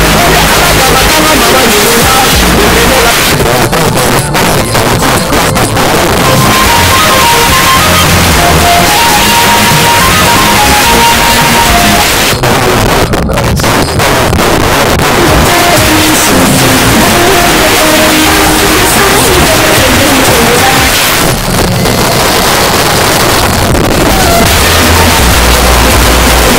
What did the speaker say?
(no speech)